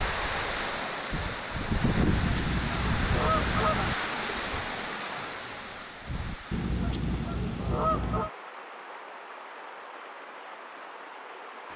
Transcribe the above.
(no speech)